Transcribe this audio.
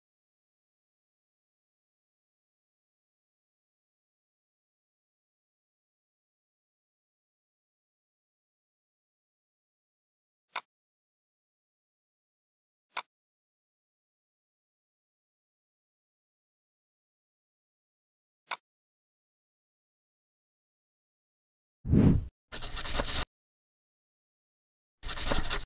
(no speech)